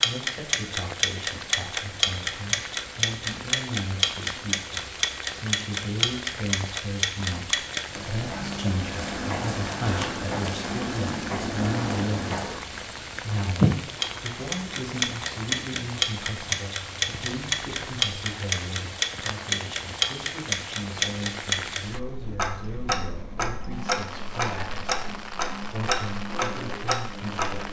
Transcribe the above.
Let's check which operations process function will be inline to the keyboard. In today's game says no. Let's change it. I have a hunch that you're still left with one way of it. Now then, if one isn't absolutely incompressible, at least with compressive variables calculations, this reduction is going to 0.000036 per lattice, or 0.884 each bit.